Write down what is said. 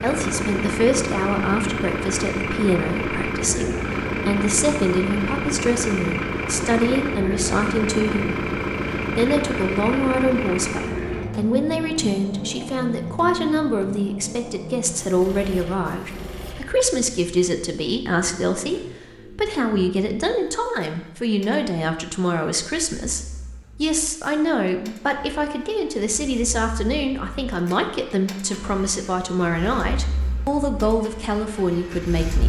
Elsie spent the first hour after breakfast at the piano practicing, and the second in her papa's dressing room, studying and reciting to him. Then they took a long ride on horseback, and when they returned, she found that quite a number of the expected guests had already arrived. "A Christmas gift, is it to be?" asked Elsie. "But how will you get it done in time? For you know day after tomorrow is Christmas." "Yes, I know, but if I could get into the city this afternoon, I think I might get them to promise it by tomorrow night. All the gold of California could make me,"